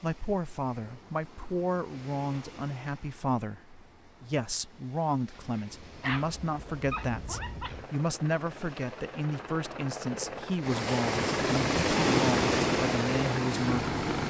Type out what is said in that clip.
My poor father, my poor, wronged, unhappy father. Yes, wronged, Clement, you must not forget that. You must never forget that in the first instance he was wronged, and deeply wronged by the man who was murdered.